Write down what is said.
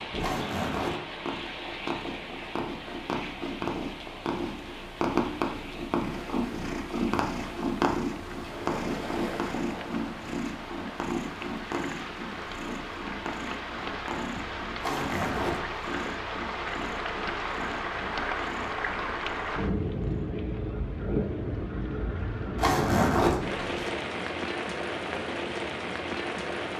(no speech)